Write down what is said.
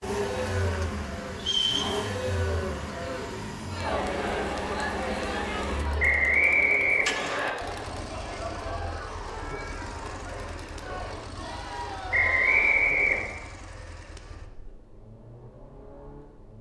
(no speech)